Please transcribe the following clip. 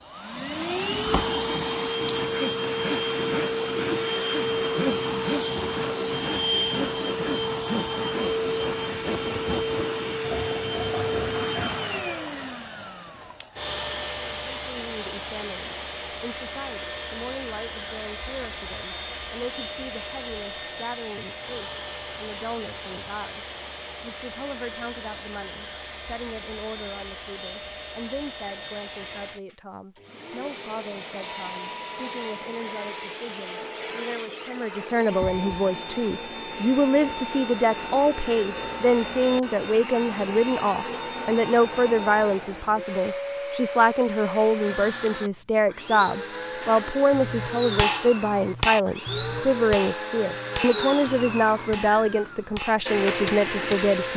In society, the morning light was growing clearer to them, and they could see the heaviness gathering in space and the dullness in the guard. Mr. Tulliver counted out the money, setting it in order on the table, and then said, glancing sharply at Tom, "No, father," said Tom, speaking with energetic precision, and there was tremor discernible in his voice too. "You will live to see the debts all paid." Then, seeing that Wakem had ridden off, and that no further violence was possible, she slackened her hold and burst into hysteric sobs, while poor Mrs. Tulliver stood by in silence, quivering with fear. And the corners of his mouth rebel against the compression which is meant to forbid